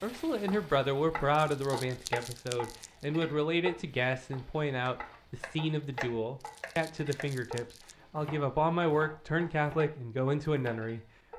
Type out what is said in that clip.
Ursula and her brother were proud of the romantic episode and would relate it to guests and point out the scene of the duel. Cat to the fingertips. I'll give up all my work, turn Catholic, and go into a nunnery.